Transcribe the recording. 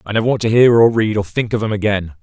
I never want to hear or read or think of them again.